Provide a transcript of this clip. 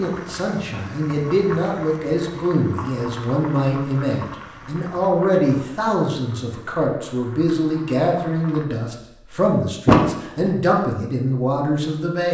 sunshine, it did not look as gloomy as one might imagine, and already thousands of carts were busily gathering the dust from the streets and dumping it in the waters of the bay.